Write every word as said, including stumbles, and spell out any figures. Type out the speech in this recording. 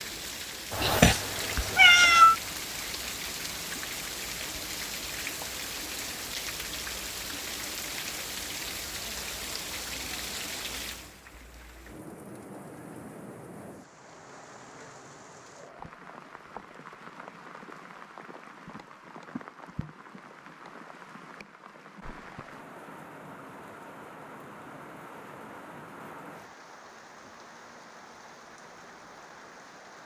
(no speech)